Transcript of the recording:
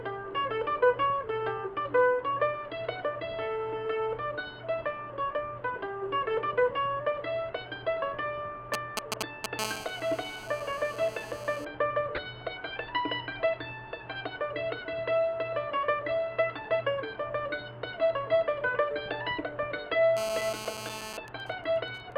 (no speech)